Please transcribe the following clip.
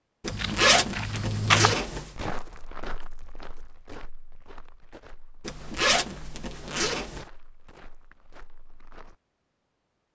(no speech)